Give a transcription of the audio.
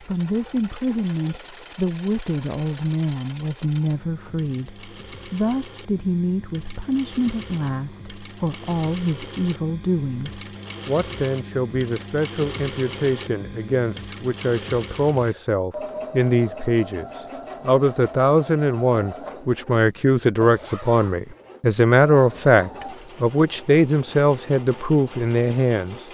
From this imprisonment the wicked old man was never freed. Thus did he meet with punishment at last for all his evil doings. What then shall be the special imputation against which I shall throw myself in these pages, out of the 1,001 which my accuser directs upon me, as a matter of fact, of which they themselves had the proof in their hands?